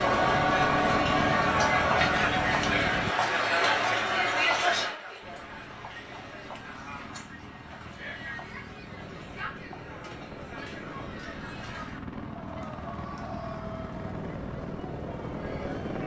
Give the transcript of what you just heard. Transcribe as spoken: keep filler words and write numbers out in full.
(no speech)